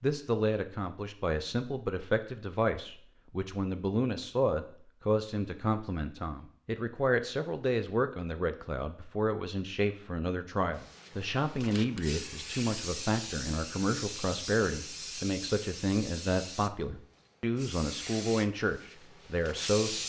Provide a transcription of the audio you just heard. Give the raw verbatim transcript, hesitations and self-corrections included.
This the lad accomplished by a simple but effective device, which, when the balloonist saw it, caused him to compliment Tom. It required several days' work on the Red Cloud before it was in shape for another trial. The shopping inebriate is too much of a factor in our commercial prosperity to make such a thing as that popular. Shoes on a schoolboy in church. They are so